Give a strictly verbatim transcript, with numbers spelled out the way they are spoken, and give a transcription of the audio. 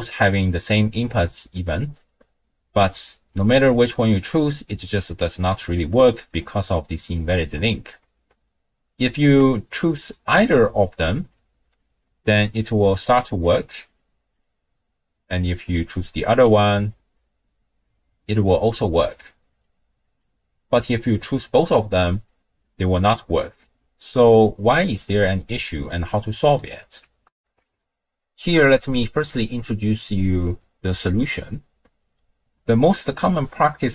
having the same inputs even, but no matter which one you choose, it just does not really work because of this invalid link. If you choose either of them, then it will start to work. And if you choose the other one, it will also work. But if you choose both of them, they will not work. So why is there an issue and how to solve it? Here, let me firstly introduce you the solution. The most common practice